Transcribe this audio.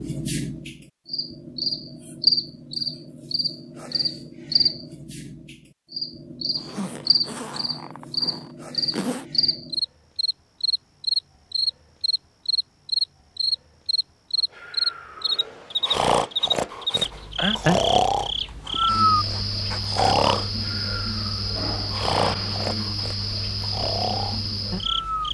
(no speech)